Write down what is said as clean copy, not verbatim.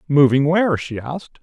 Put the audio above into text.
Moving where? She asked.